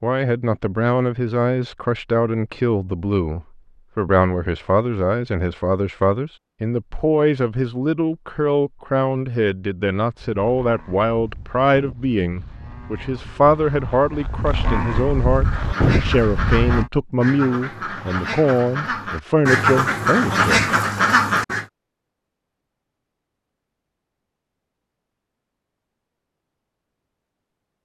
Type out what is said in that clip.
Why had not the brown of his eyes crushed out and killed the blue? For brown were his father's eyes and his father's father's. In the poise of his little curl-crowned head did there not sit all that wild pride of being, which his father had hardly crushed in his own heart? Sheriff came and took my mule, and the corn, the furniture,